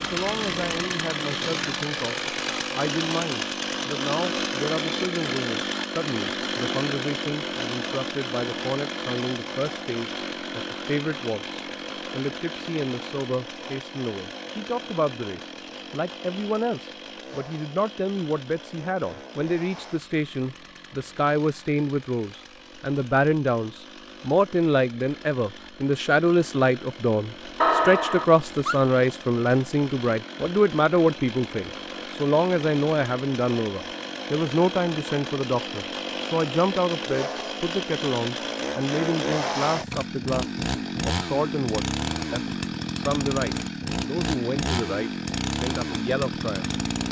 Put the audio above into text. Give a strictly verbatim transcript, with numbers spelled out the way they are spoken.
So long as I only had myself to think of, I didn't mind. But now there are the children doing it. Suddenly, the conversation is interrupted by the cornet sounding the first page of a favorite waltz, and the tipsy and the sober hasten away. He talked about the race, like everyone else, but he did not tell me what bets he had on. When they reached the station, the sky was stained with rose, and the barren downs, more tin-like than ever in the shadowless light of dawn, stretched across the sunrise from Lancing to Brighton. What do it matter what people think, so long as I know I haven't done no wrong? There was no time to send for the doctor, so I jumped out of bed, put the kettle on, and made him drink glass after glass of salt and water. That's some delight. Those who went to the right sent up a yell of triumph.